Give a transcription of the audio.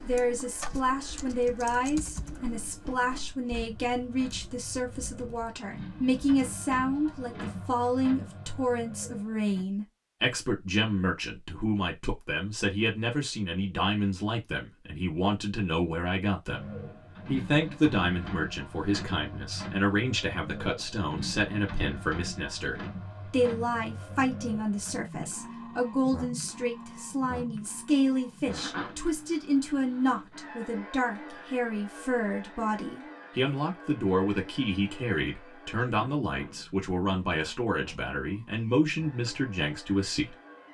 There is a splash when they rise, and a splash when they again reach the surface of the water, making a sound like the falling of torrents of rain. Expert gem merchant to whom I took them said he had never seen any diamonds like them, and he wanted to know where I got them. He thanked the diamond merchant for his kindness, and arranged to have the cut stone set in a pen for Miss Nestor. They lie fighting on the surface, a golden streaked, slimy, scaly fish twisted into a knot with a dark, hairy, furred body. He unlocked the door with a key he carried, turned on the lights, which were run by a storage battery, and motioned Mr. Jenks to a seat.